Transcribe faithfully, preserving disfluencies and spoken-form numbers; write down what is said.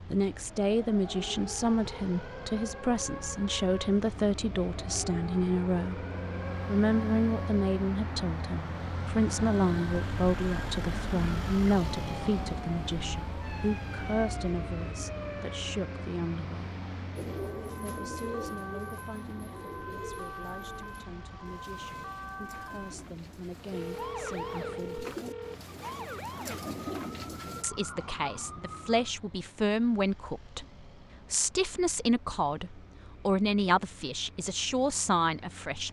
The next day the magician summoned him to his presence and showed him the thirty daughters standing in a row. Remembering what the maiden had told him, Prince Milan walked boldly up to the throne and knelt at the feet of the magician, who cursed in a voice that shook the underworld. Their pursuers no longer finding their footprints were obliged to return to the magician and to curse them and again sink and fall. This is the case. The flesh will be firm when cooked. Stiffness in a cod or in any other fish is a sure sign of freshness.